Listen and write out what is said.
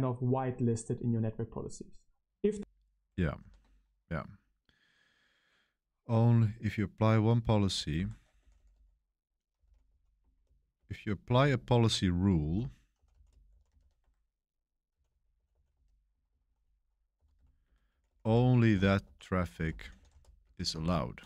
of whitelisted in your network policies. Yeah. Only if you apply one policy, if you apply a policy rule, only that traffic is allowed.